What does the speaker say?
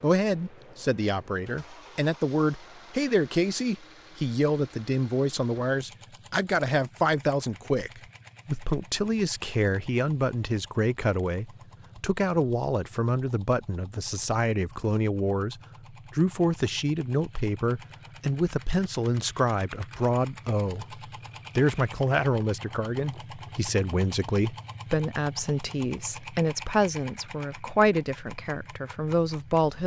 "Go ahead," said the operator, and at the word, "Hey there, Casey," he yelled at the dim voice on the wires, "I've got to have 5,000 quick." With punctilious care, he unbuttoned his gray cutaway, took out a wallet from under the button of the Society of Colonial Wars, drew forth a sheet of notepaper, and with a pencil inscribed a broad O. "There's my collateral, Mr. Cargan," he said whimsically. Been absentees, and its presents were of quite a different character from those of Bald Hills.